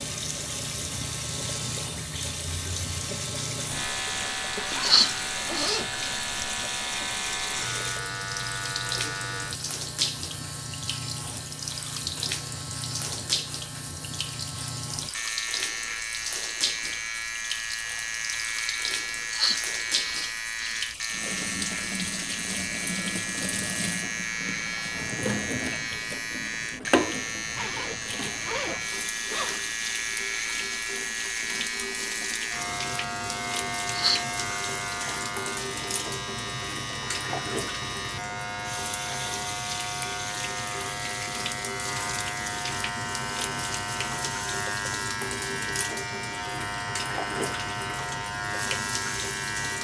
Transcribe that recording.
(no speech)